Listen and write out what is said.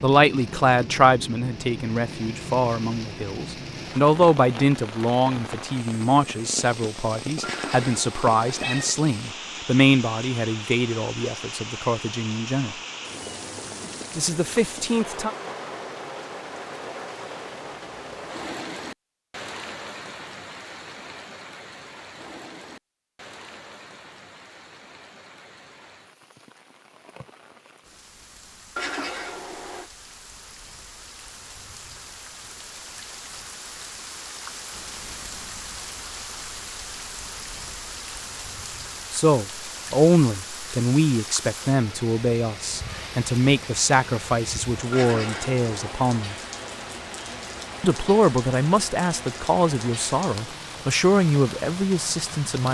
The lightly clad tribesmen had taken refuge far among the hills, and although by dint of long and fatiguing marches several parties had been surprised and slain, the main body had evaded all the efforts of the Carthaginian general. This is the 15th time. So, only can we expect them to obey us, and to make the sacrifices which war entails upon them. Deplorable that I must ask the cause of your sorrow, assuring you of every assistance in my